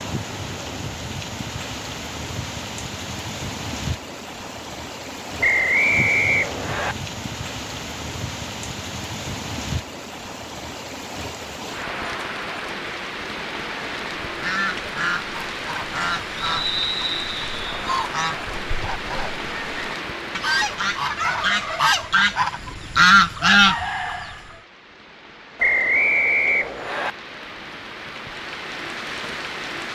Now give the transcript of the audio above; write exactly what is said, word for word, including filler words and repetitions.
(no speech)